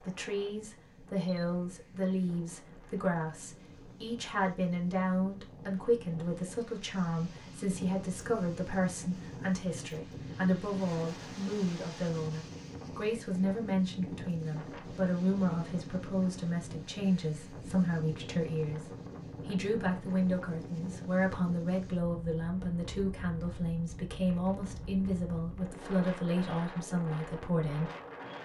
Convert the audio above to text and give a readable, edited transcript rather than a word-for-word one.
The trees, the hills, the leaves, the grass, each had been endowed and quickened with a subtle charm since he had discovered the person and history, and above all, mood of their owner. Grace was never mentioned between them, but a rumour of his proposed domestic changes somehow reached her ears. He drew back the window curtains, whereupon the red glow of the lamp and the 2 candle flames became almost invisible with the flood of the late autumn sunlight that poured in.